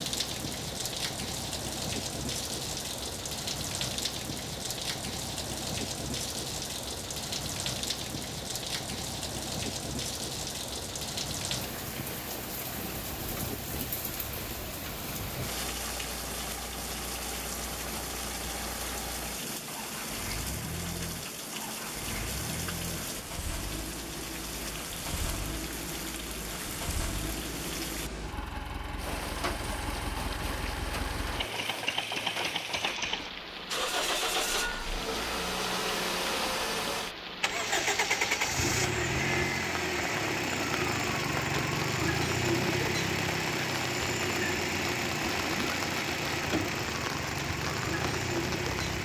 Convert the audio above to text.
(no speech)